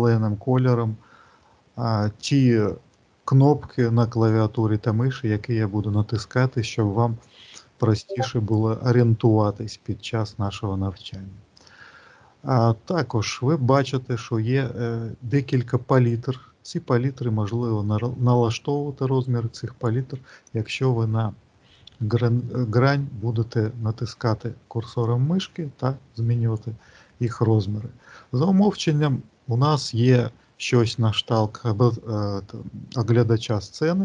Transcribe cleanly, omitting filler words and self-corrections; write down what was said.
зеленим кольором ті кнопки на клавіатурі та миші, які я буду натискати, щоб вам простіше було орієнтуватись під час нашого навчання. Також ви бачите, що є декілька палітр. Ці палітри можливо налаштовувати розмір цих палітр, якщо ви на грань будете натискати курсором мишки та змінювати їх розміри. За умовченням у нас є щось на кшталт оглядача сцени.